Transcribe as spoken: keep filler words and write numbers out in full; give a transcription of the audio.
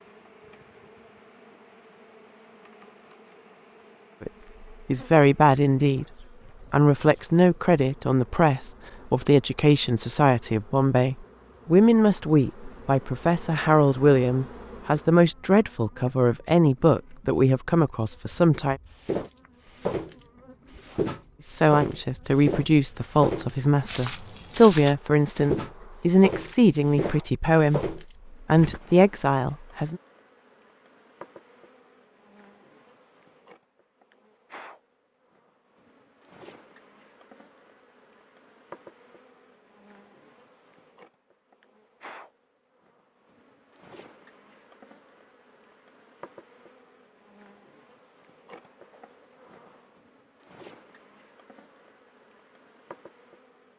is very bad indeed, and reflects no credit on the press of the Education Society of Bombay. Women Must Weep by Professor Harold Williams has the most dreadful cover of any book that we have come across for some time. He's so anxious to reproduce the faults of his master. Sylvia, for instance, is an exceedingly pretty poem, and The Exile has